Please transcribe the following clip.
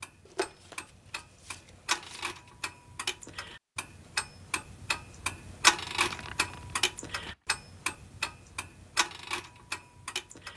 (no speech)